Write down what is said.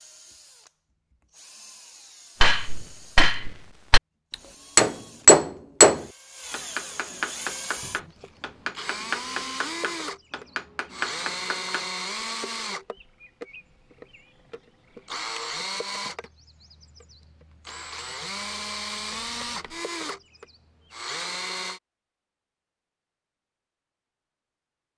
(no speech)